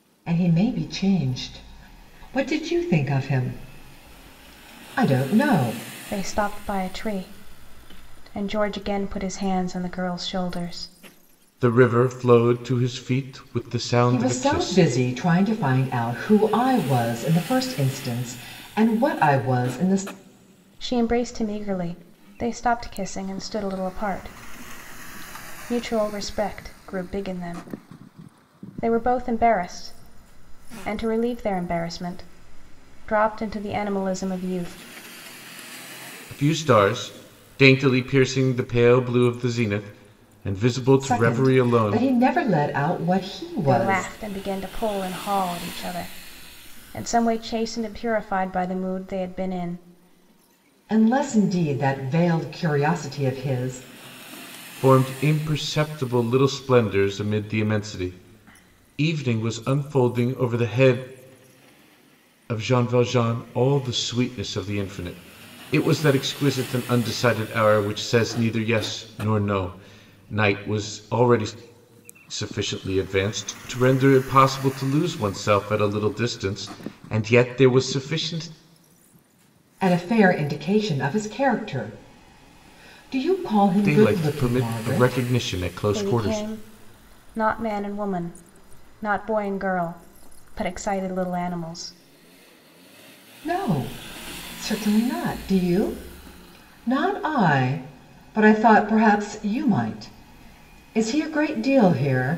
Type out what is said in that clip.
And he may be changed. What did you think of him? I don't know. They stopped by a tree, and George again put his hands on the girl's shoulders. The river flowed to his feet with the sound of a kiss. He was so busy trying to find out who I was in the first instance, and what I was in the... She embraced him eagerly. They stopped kissing and stood a little apart. Mutual respect grew big in them. They were both embarrassed, and to relieve their embarrassment, dropped into the animalism of youth. A few stars, daintily piercing the pale blue of the zenith, and visible to reverie alone. But he never let out what he was. They laughed and began to pull and haul at each other, in some way chastened and purified by the mood they had been in. Unless indeed that veiled curiosity of his formed imperceptible little splendors amid the immensity. Evening was unfolding over the head of Jean Valjean all the sweetness of the infinite. It was that exquisite and undecided hour which says neither yes nor no. Night was already sufficiently advanced to render it possible to lose oneself at a little distance, and yet there was sufficient and a fair indication of his character. Do you call him daylight to permit of recognition at close quarters? Became not man and woman, not boy and girl, but excited little animals. No, certainly not. Do you? Not I, but I thought perhaps you might. Is he a great deal here?